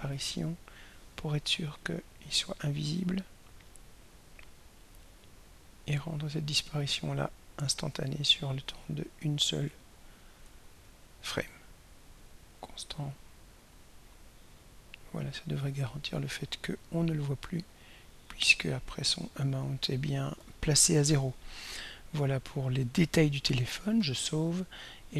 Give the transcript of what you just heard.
apparition pour être sûr qu'il soit invisible et rendre cette disparition là instantanée sur le temps de une seule frame constant. Voilà, ça devrait garantir le fait qu'on ne le voit plus, puisque après son amount est bien placé à 0. Voilà pour les détails du téléphone. Je sauve.